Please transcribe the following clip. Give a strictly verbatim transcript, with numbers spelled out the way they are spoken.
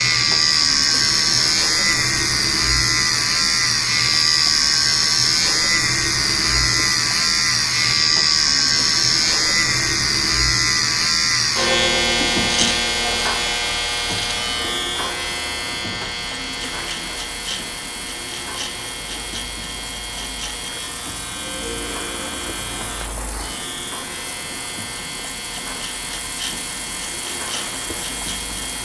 (no speech)